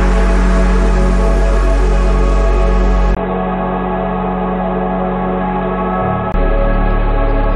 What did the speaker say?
(no speech)